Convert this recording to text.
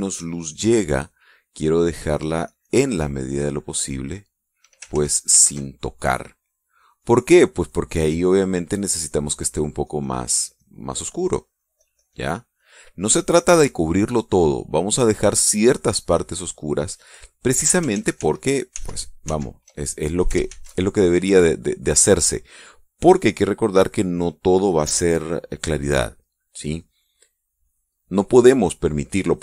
menos luz llega, quiero dejarla en la medida de lo posible, pues sin tocar. ¿Por qué? Pues porque ahí obviamente necesitamos que esté un poco más oscuro, ¿ya? No se trata de cubrirlo todo, vamos a dejar ciertas partes oscuras, precisamente porque, pues, vamos, es lo que debería de hacerse. Porque hay que recordar que no todo va a ser claridad, ¿sí? No podemos permitirlo.